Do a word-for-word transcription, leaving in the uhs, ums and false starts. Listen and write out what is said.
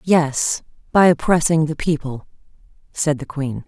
Yes, by oppressing the people, said the Queen.